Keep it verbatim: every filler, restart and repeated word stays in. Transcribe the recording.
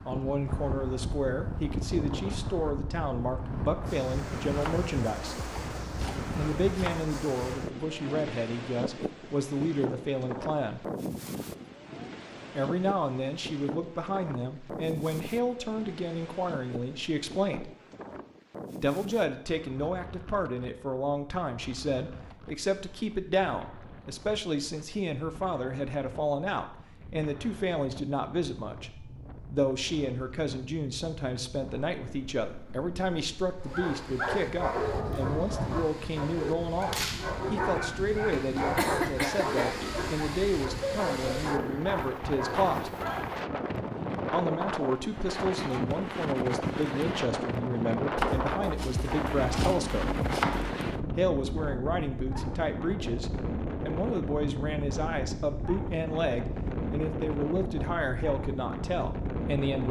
On one corner of the square, he could see the chief store of the town marked Buck Phelan General Merchandise. And the big man in the door with the bushy redhead, he guessed, was the leader of the Phelan clan. Every now and then she would look behind them, and when Hale turned again inquiringly, she explained. Devil Judd had taken no active part in it for a long time, she said, except to keep it down, especially since he and her father had had a falling out, and the two families did not visit much, though she and her cousin June sometimes spent the night with each other. Every time he struck, the beast would kick up, and once the girl came near rolling off, he felt straight away that he had said that, and the day was to come when he would remember it to his cost. On the mantel were two pistols, and in one corner was the big Winchester, he remembered, and behind it was the big brass telescope. Hale was wearing riding boots and tight breeches, and one of the boys ran his eyes up boot and leg, and if they were lifted higher, Hale could not tell, and the end